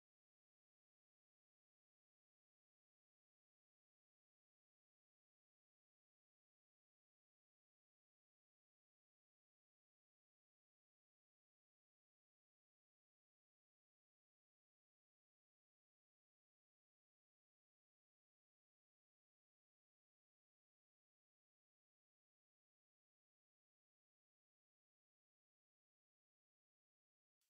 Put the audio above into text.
(no speech)